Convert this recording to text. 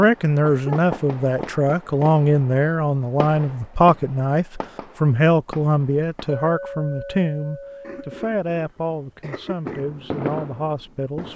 reckon there's enough of that truck along in there on the line of the pocket knife from Hell Columbia to Hark from the Tomb to fat up all the consumptives in all the hospitals